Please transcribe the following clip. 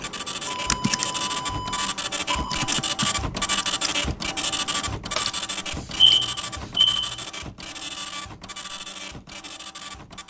(no speech)